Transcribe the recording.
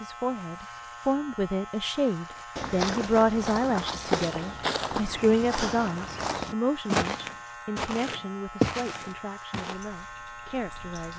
his forehead, formed with it a shade. Then he brought his eyelashes together by screwing up his eyes, a motion which, in connection with a slight contraction of the mouth, characterizes